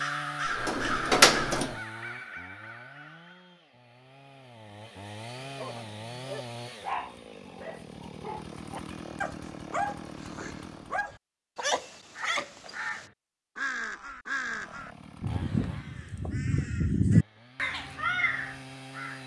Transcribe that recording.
(no speech)